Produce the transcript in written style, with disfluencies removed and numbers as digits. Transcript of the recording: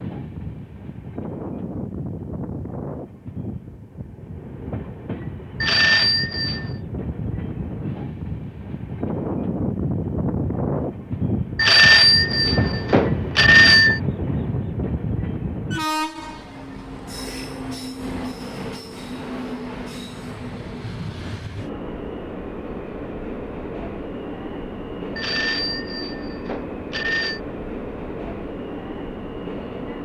(no speech)